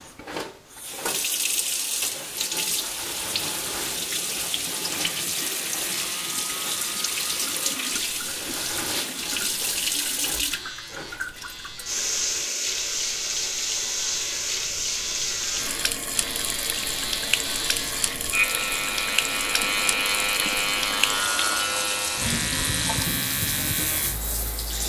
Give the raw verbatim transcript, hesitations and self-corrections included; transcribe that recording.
(no speech)